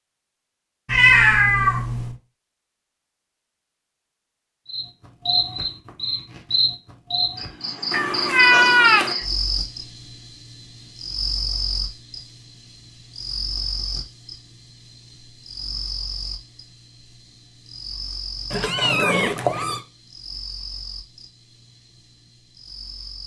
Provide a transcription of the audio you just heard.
(no speech)